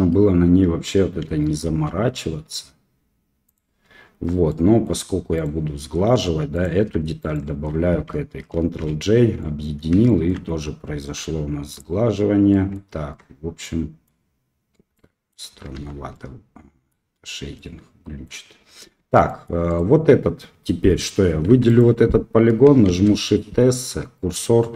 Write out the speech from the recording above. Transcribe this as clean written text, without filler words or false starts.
было на ней вообще вот это не заморачиваться. Вот, но поскольку я буду сглаживать, да, эту деталь добавляю к этой. Ctrl-J, объединил, и тоже произошло у нас сглаживание. Так, в общем, странновато шейдинг глючит. Так, вот этот теперь, что я выделю вот этот полигон, нажму Shift-S, курсор